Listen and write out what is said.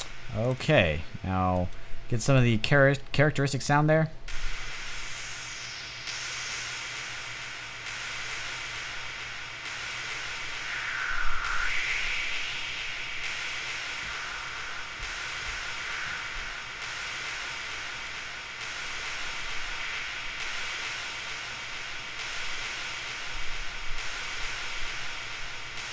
Okay, now get some of the characteristic sound there.